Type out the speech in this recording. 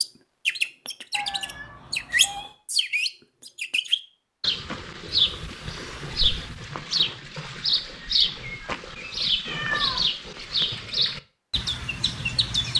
(no speech)